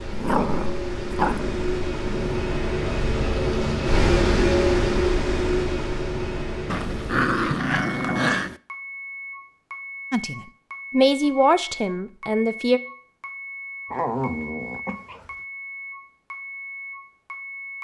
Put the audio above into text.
Maisie watched him, and the fear